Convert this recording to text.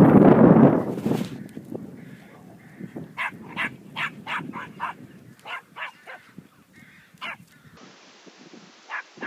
(no speech)